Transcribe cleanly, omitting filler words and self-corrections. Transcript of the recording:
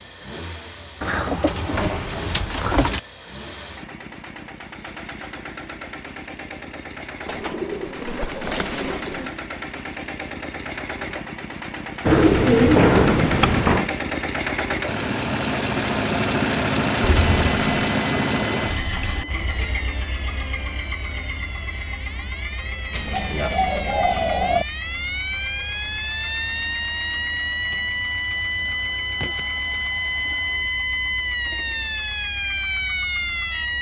(no speech)